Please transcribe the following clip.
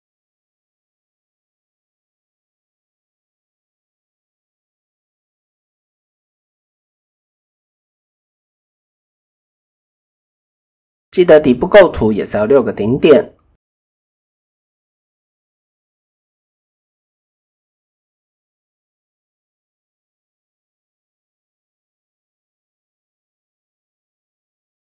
记得底部构图也是要6个顶点。